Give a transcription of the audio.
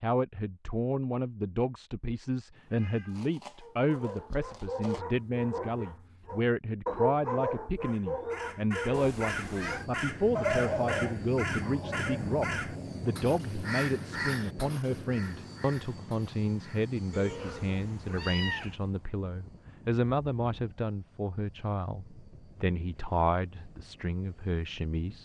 how it had torn one of the dogs to pieces and had leaped over the precipice into Dead Man's Gully, where it had cried like a pickaninny and bellowed like a bull. But before the terrified little girl could reach the big rock, the dog had made its spring upon her friend. John took Fantine's head in both his hands and arranged it on the pillow, as a mother might have done for her child. Then he tied the string of her chemise